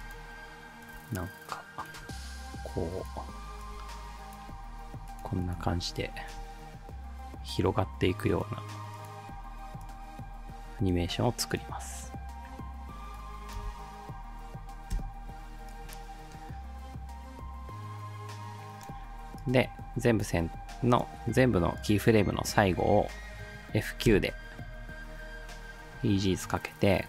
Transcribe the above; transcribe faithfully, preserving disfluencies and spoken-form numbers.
なんかこうこんな感じで広がっていくようなアニメーションを作ります。で、全部線の全部のキーフレームの最後を エフきゅう でイージーズかけて